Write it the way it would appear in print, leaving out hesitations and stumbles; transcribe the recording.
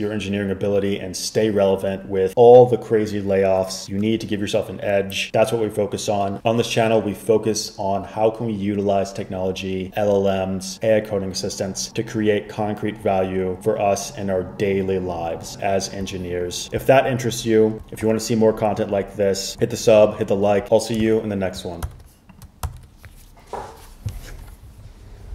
your engineering ability and stay relevant with all the crazy layoffs. You need to give yourself an edge. That's what we focus on. On this channel, we focus on how can we utilize technology, LLMs, AI coding assistants to create concrete value for us in our daily lives as engineers. If that interests you, if you want to see more content like this, hit the sub, hit the like. I'll see you in the next one.